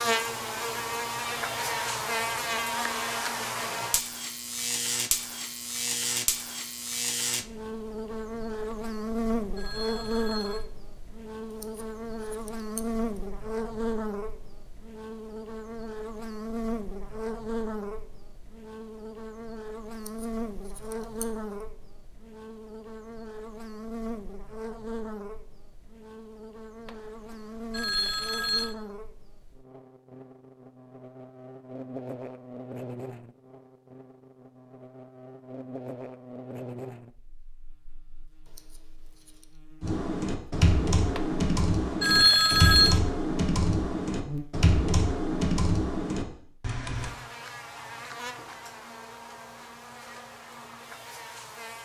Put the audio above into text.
(no speech)